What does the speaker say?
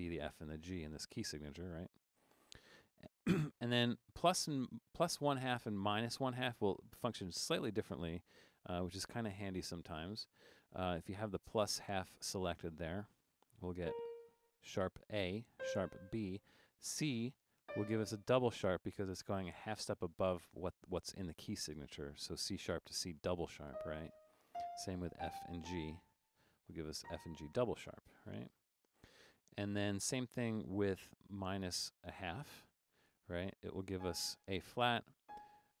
the F and the G in this key signature, right? And then plus 1/2 and minus 1/2 will function slightly differently, which is kind of handy sometimes. If you have the +1/2 selected there, we'll get sharp A, sharp B. C will give us a double sharp because it's going a half step above what's in the key signature. So C sharp to C double sharp, right? Same with F and G. Will give us F and G double sharp, right? And then same thing with minus 1/2, right? It will give us A flat,